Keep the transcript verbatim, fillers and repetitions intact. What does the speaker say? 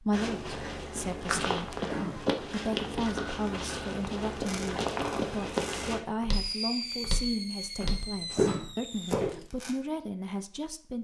My lord, said Christine, I beg a thousand pardons for interrupting you, but what I have long foreseen has taken place. Certainly, but Noureddin has just been